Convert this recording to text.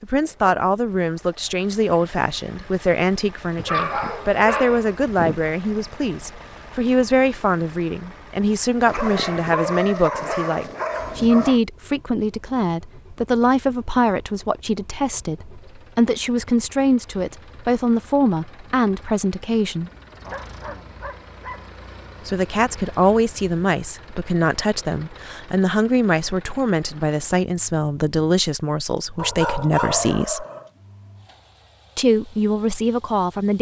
The prince thought all the rooms looked strangely old-fashioned, with their antique furniture, but as there was a good library he was pleased, for he was very fond of reading, and he soon got permission to have as many books as he liked. She indeed frequently declared that the life of a pirate was what she detested, and that she was constrained to it both on the former and present occasion. So the cats could always see the mice, but could not touch them, and the hungry mice were tormented by the sight and smell of the delicious morsels which they could never seize. 2. You will receive a call from the